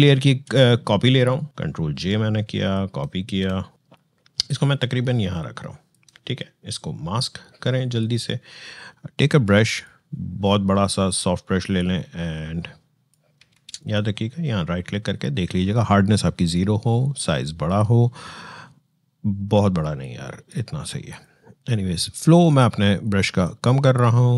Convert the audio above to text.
Layer की copy ले रहा हूँ, कंट्रोल J मैंने किया, कॉपी किया, इसको मैं तकरीबन यहाँ रख रहा हूँ, ठीक है। इसको मास्क करें जल्दी से, टेक अ ब्रश, बहुत बड़ा सा सॉफ्ट ब्रश ले लें एंड याद रखिएगा यहाँ राइट क्लिक करके देख लीजिएगा हार्डनेस आपकी 0 हो, साइज़ बड़ा हो, बहुत बड़ा नहीं यार, इतना सही है। एनीवेज फ्लो मैं अपने ब्रश का कम कर रहा हूँ।